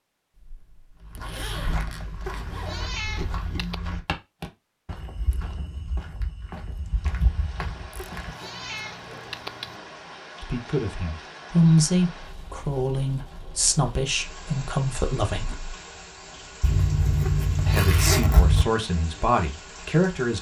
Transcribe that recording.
Be good of him. Clumsy, crawling, snobbish, and comfort-loving. Had its C4 source in his body. Character is